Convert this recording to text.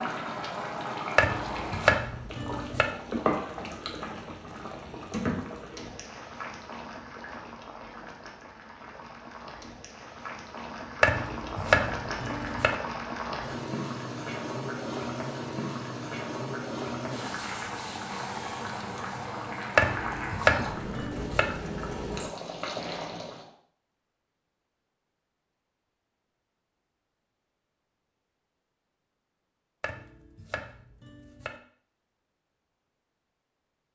(no speech)